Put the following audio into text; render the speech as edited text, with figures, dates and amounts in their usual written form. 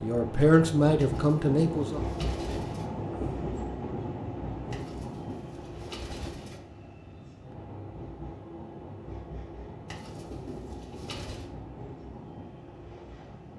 Your parents might have come to Naples.